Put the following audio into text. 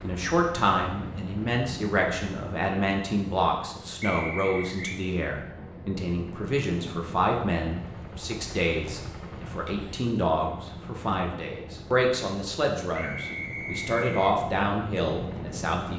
In a short time an immense erection of adamantine blocks of snow rose into the air, containing provisions for 5 men for 6 days and for 18 dogs for 5 days. Brakes on the sledge runners. We started off downhill in a southeast